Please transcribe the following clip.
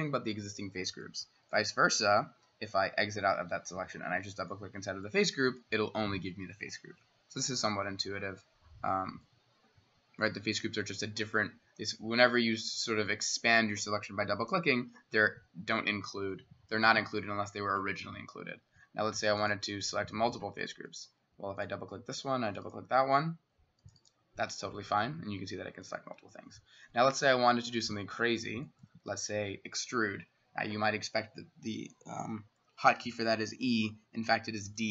but the existing face groups. Vice versa, if I exit out of that selection and I just double click inside of the face group, it'll only give me the face group. So this is somewhat intuitive. Right, the face groups are just a different, whenever you sort of expand your selection by double clicking, they're not included unless they were originally included. Now let's say I wanted to select multiple face groups. Well, if I double click this one, I double click that one, that's totally fine, and you can see that I can select multiple things. Now let's say I wanted to do something crazy. Let's say extrude. Now you might expect that the hotkey for that is E. In fact, it is D.